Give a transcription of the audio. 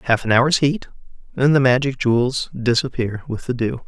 Half an hour's heat, and the magic jewels disappear with the dew.